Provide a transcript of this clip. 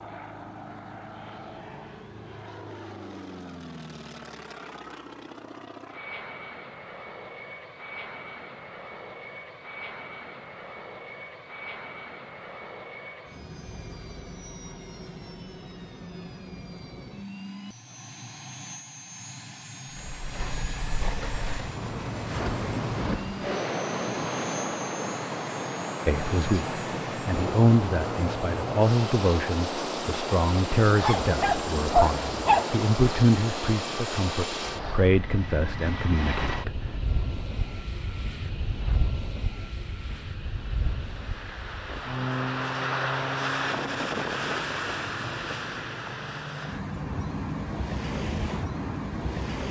Faith was weak, and he owned that, in spite of all his devotion, the strong terrors of death were upon him. He importuned his priests for comfort, prayed, confessed, and communicated.